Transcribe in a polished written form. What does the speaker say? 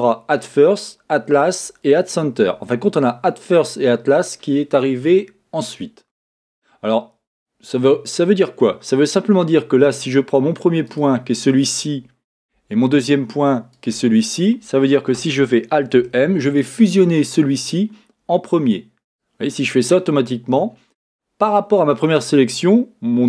Add first, add last et add center. En fin de compte, on a add first et add last qui est arrivé ensuite. Alors, ça veut dire quoi? Ça veut simplement dire que là, si je prends mon premier point qui est celui-ci et mon deuxième point qui est celui-ci, ça veut dire que si je fais Alt M, je vais fusionner celui-ci en premier. Vous voyez, si je fais ça automatiquement, par rapport à ma première sélection, mon